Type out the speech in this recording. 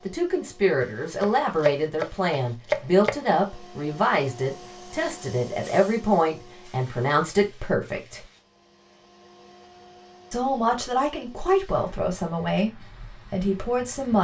The two conspirators elaborated their plan, built it up, revised it, tested it at every point, and pronounced it perfect. So much that I can quite well throw some away. And he poured some mud